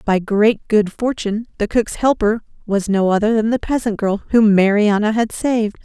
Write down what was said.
By great good fortune, the cook's helper was no other than the peasant girl whom Mariana had saved.